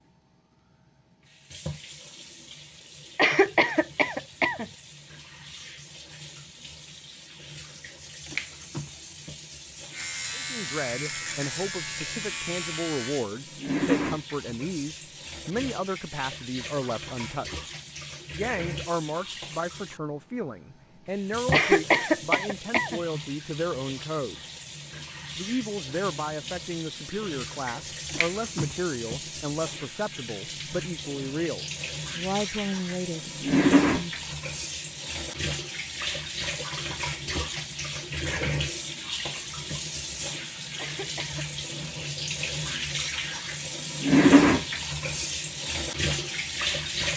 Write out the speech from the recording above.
Facing dread and hope of specific tangible rewards, say comfort and ease, many other capacities are left untouched. Yangs are marked by fraternal feeling, and neural traits by intense loyalty to their own code. The evils thereby affecting the superior class are less material and less perceptible, but equally real. Wide Brain rated.